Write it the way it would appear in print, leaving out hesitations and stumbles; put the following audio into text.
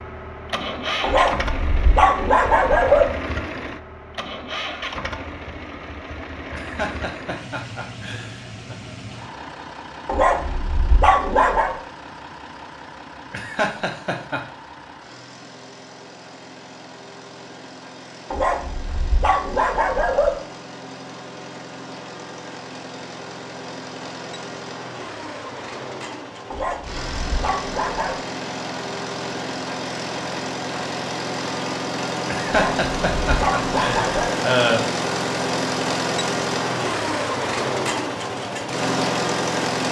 (no speech)